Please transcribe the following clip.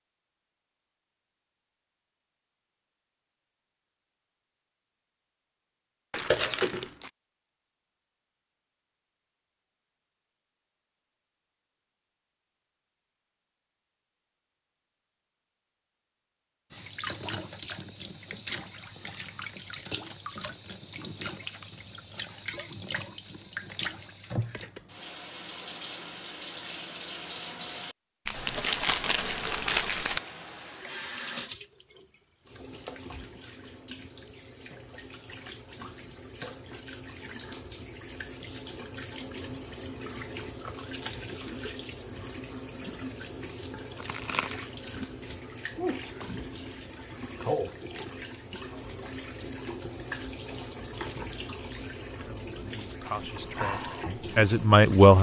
Cold. Cautious trap, as it might well